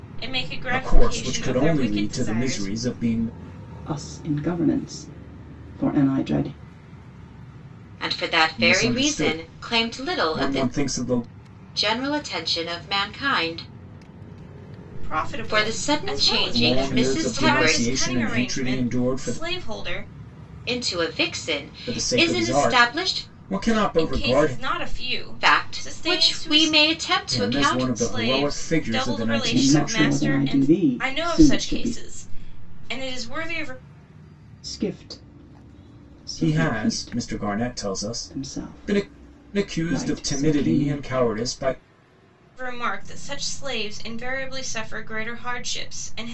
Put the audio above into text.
and make a course which could only lead to the miseries of being us in governance, for N.I. dread. And for that very reason claimed little of the general attention of mankind. Profitable for the sudden changing of Mrs. Tedworth's cunning arrangement, slaveholder, into a vixen is an established fact which we may attempt to account. Slaves, double the relationship of master, and I know of such cases, and it is worthy of skiffed. He has, Mr. Garnett tells us, been accused of timidity and cowardice by remark that such slaves invariably suffer greater hardships and